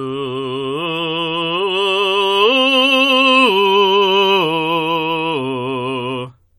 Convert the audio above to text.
(no speech)